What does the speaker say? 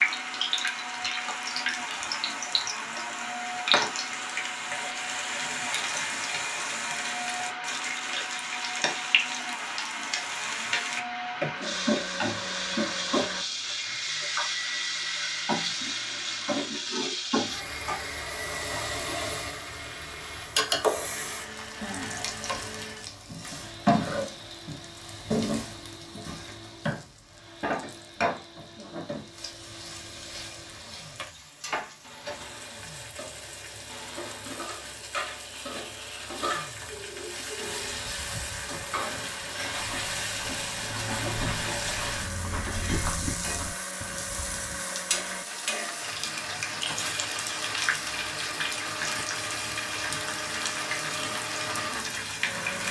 (no speech)